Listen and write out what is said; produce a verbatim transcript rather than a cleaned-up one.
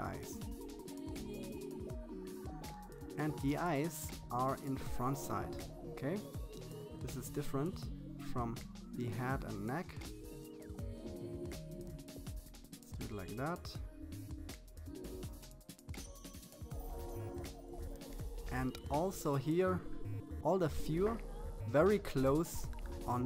eyes. And the eyes are in front side, okay? This is different from the head and neck. Let's do it like that. And also here, all the few very close on